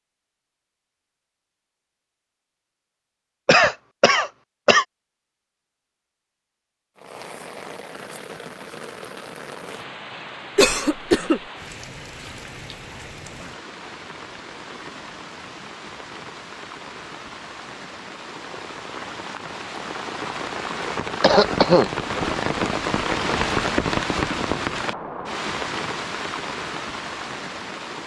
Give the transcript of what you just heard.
(no speech)